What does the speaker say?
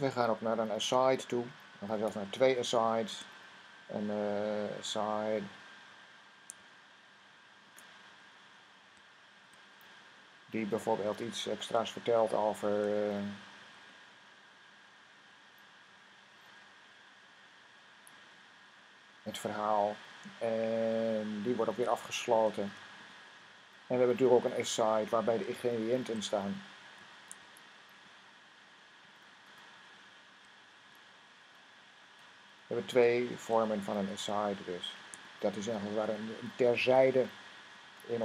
We gaan ook naar een aside toe. Dan gaan we zelfs naar 2 asides. Een aside. Die bijvoorbeeld iets extra's vertelt over het verhaal. En die wordt ook weer afgesloten. En we hebben natuurlijk ook een aside waarbij de ingrediënten staan. We hebben 2 vormen van een aside dus. Dat is eigenlijk waar een terzijde